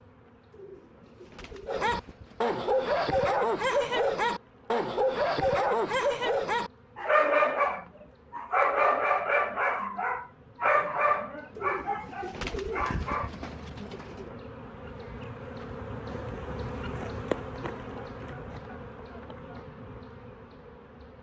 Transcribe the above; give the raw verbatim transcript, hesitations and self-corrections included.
(no speech)